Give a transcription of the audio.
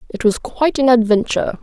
It was quite an adventure.